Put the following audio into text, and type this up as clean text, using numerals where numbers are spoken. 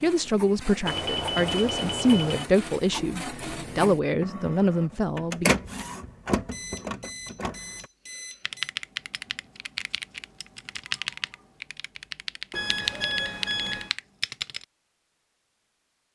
Here the struggle was protracted, arduous, and seemingly of doubtful issue. Delawares, though none of them fell, began...